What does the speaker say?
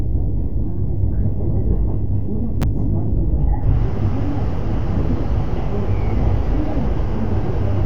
(no speech)